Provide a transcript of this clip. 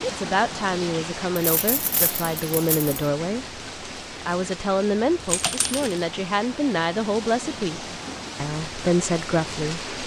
"It's about time you was a-comin' over," replied the woman in the doorway. "I was a-tellin' the men folks this morning that you hadn't been nigh the whole blessed week." Al then said gruffly,